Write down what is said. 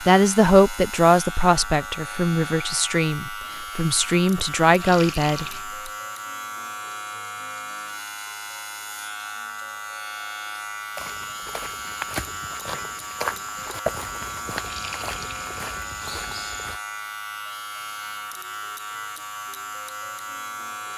That is the hope that draws the prospector from river to stream, from stream to dry gully bed.